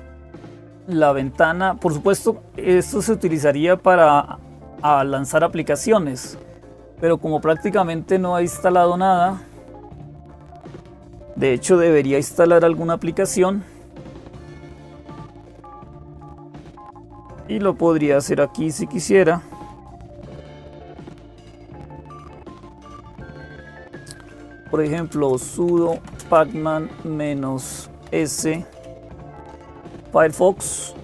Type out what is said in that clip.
la ventana, por supuesto, esto se utilizaría para lanzar aplicaciones, pero como prácticamente no ha instalado nada, de hecho debería instalar alguna aplicación y lo podría hacer aquí si quisiera. Por ejemplo, sudo pacman -s Firefox